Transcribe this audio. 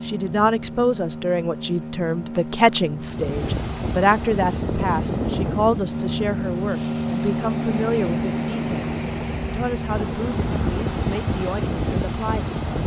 She did not expose us during what she termed the catching stage, but after that had passed she called us to share her work and become familiar with its details. She taught us how to brew the teas, make the ointments, and apply them.